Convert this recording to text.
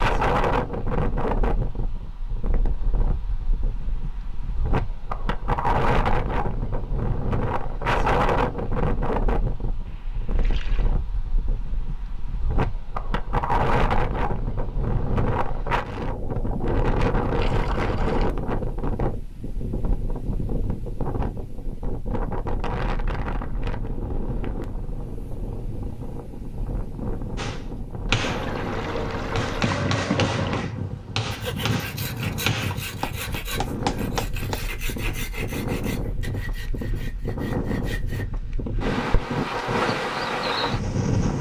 (no speech)